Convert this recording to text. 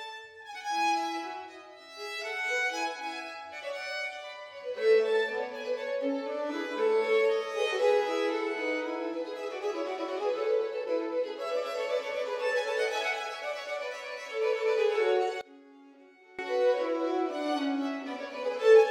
(no speech)